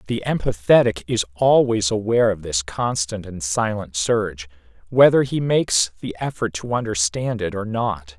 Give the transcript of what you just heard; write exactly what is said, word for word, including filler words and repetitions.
The empathetic is always aware of this constant and silent surge, whether he makes the effort to understand it or not.